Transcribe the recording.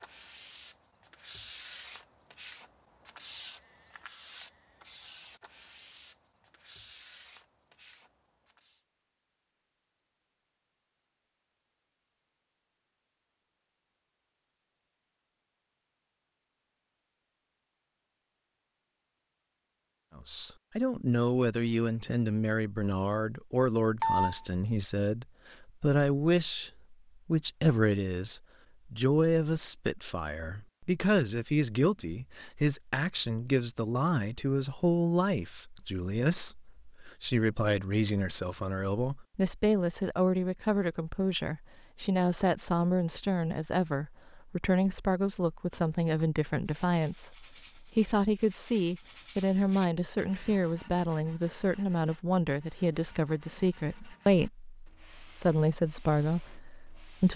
"I don't know whether you intend to marry Bernard or Lord Conniston," he said, "but I wish, whichever it is, joy of a spitfire, because if he is guilty, his action gives the lie to his whole life. Julius," she replied, raising herself on her elbow. Miss Baylis had already recovered her composure. She now sat sombre and stern as ever, returning Spargo's look with something of indifferent defiance. He thought he could see that in her mind a certain fear was battling with a certain amount of wonder that he had discovered the secret. "Wait," suddenly said Spargo, "until